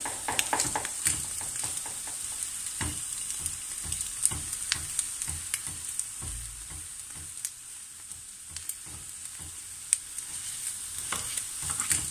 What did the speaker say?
(no speech)